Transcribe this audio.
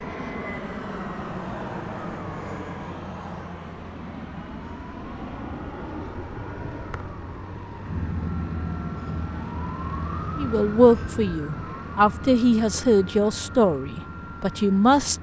He will work for you after he has heard your story, but you must